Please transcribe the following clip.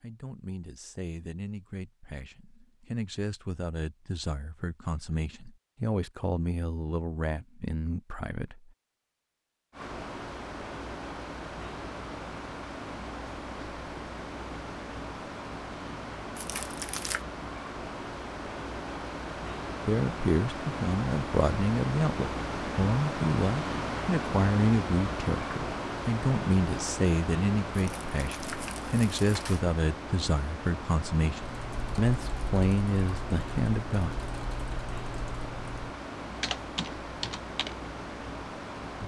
I don't mean to say that any great passion can exist without a desire for consummation. He always called me a little rat in private. There appears to come a broadening of the outlook, or if you like, an acquiring of new territory. I don't mean to say that any great passion can exist without a desire for consummation. Myth's plain is the hand of God.